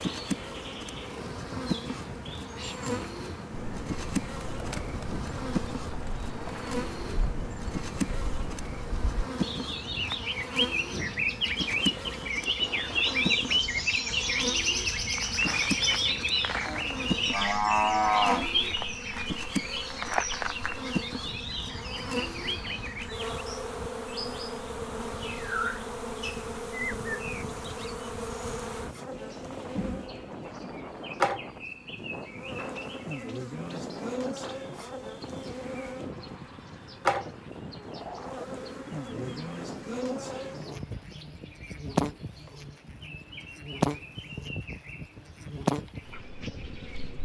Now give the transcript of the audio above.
(no speech)